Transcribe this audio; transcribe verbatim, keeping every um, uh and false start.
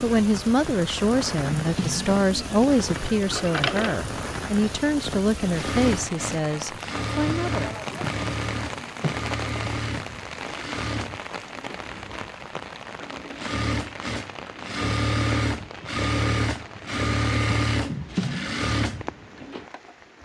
But when his mother assures him that the stars always appear so to her, and he turns to look in her face, he says, "Why, Mother?"